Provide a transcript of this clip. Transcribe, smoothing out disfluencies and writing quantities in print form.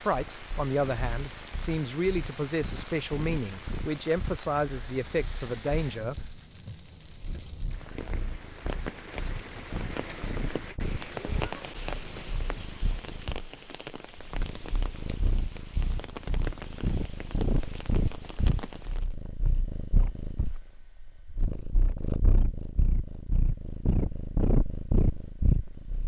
Fright, on the other hand, seems really to possess a special meaning, which emphasizes the effects of a danger